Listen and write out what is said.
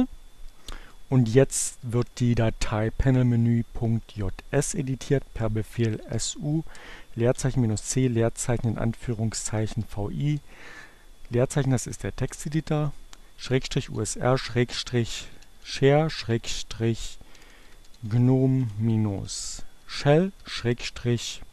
Und jetzt wird die Datei panelmenü.js editiert per Befehl su _c Leerzeichen in Anführungszeichen vi Leerzeichen, das ist der Texteditor, /usr /share /gnome-shell